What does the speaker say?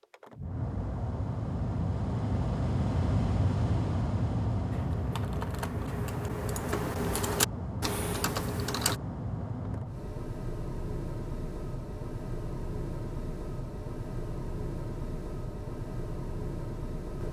(no speech)